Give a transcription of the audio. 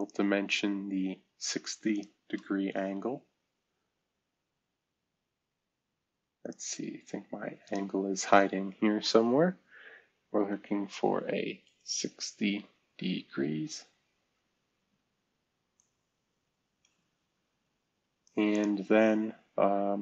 dimension the 60-degree angle. Let's see, I think my angle is hiding here somewhere. We're looking for a 60 degrees. And then